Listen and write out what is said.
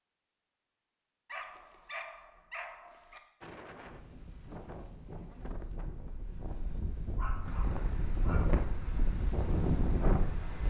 (no speech)